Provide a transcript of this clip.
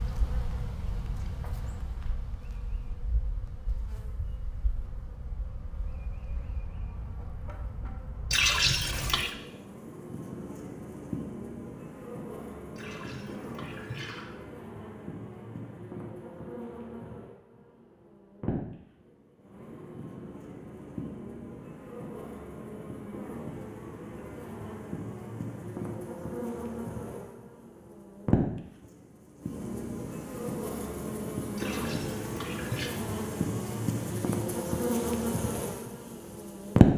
(no speech)